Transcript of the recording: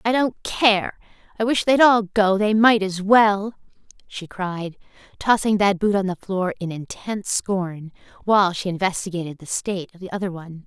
I don't care. I wish they'd all go. They might as well," she cried, tossing that boot on the floor in intense scorn, while she investigated the state of the other one.